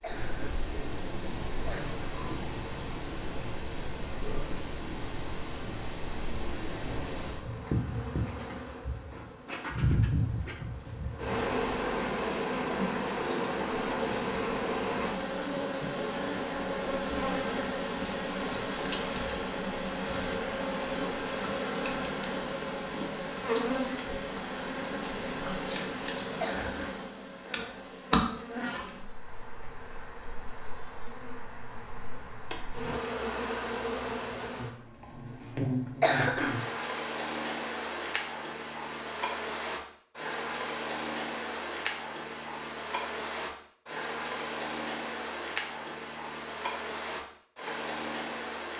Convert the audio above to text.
(no speech)